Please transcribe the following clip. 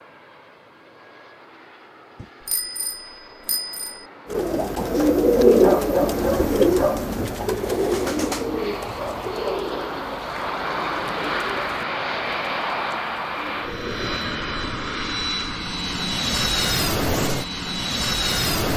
(no speech)